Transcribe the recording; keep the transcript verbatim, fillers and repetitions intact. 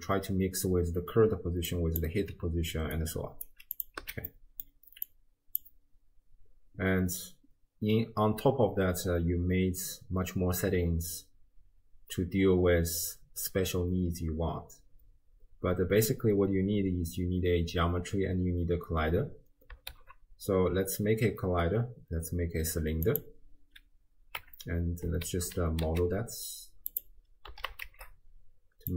try to mix with the current position with the hit position and so on. Okay. And in, on top of that, uh, you made much more settings to deal with special needs you want. But uh, basically what you need is you need a geometry and you need a collider. So let's make a collider. Let's make a cylinder. And let's just uh, model that.